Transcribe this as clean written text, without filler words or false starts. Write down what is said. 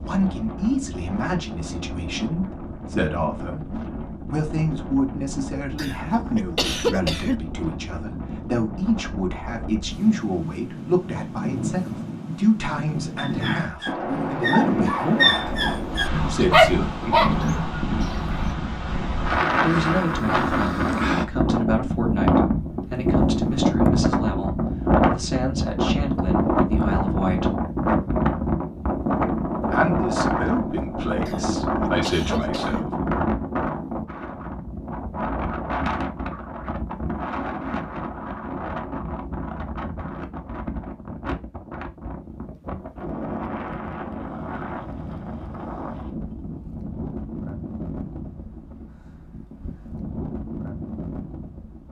One can easily imagine a situation, said Arthur, where things would necessarily have no weight relatively to each other, though each would have its usual weight looked at by itself. 2 times and a half, and a little bit more, said Sylvie. There was another time it comes in about a fortnight, and it comes to Mr. and Mrs. Lamel on the sands at Shanklin in the Isle of Wight. And this open place, I said to myself.